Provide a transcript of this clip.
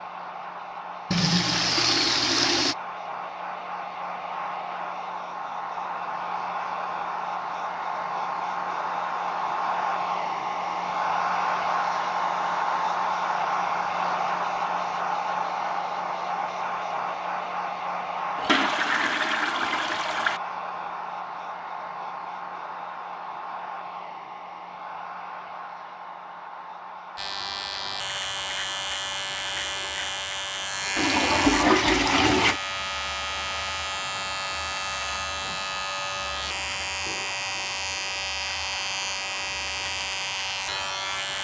(no speech)